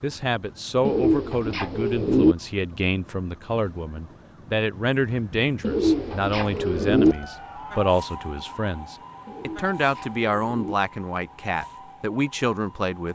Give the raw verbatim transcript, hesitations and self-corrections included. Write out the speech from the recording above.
This habit so overcoated the good influence he had gained from the colored woman that it rendered him dangerous not only to his enemies, but also to his friends. It turned out to be our own black and white cat that we children played with